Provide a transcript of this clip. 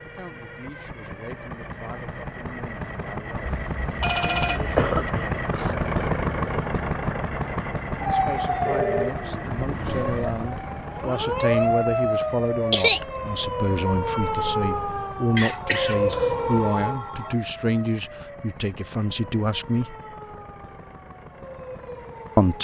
Patel McGeish was awakened at 5 o'clock in the morning by a row caused a rush of the blood. In the space of 5 minutes, the monk turned around to ascertain whether he was followed or not. I suppose I'm free to say, or not to say, who I am to 2 strangers who take a fancy to ask me.